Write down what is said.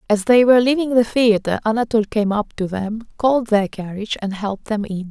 As they were leaving the theater, Anatol came up to them, called their carriage and helped them in.